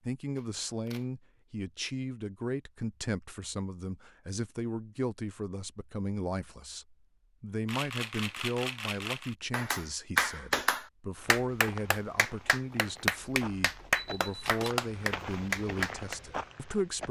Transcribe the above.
Thinking of the slain, he achieved a great contempt for some of them, as if they were guilty for thus becoming lifeless. They might have been killed by lucky chances, he said, before they had had opportunities to flee or before they had been really tested. To